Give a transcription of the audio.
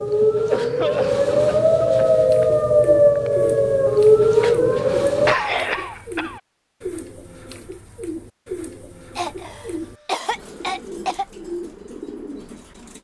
(no speech)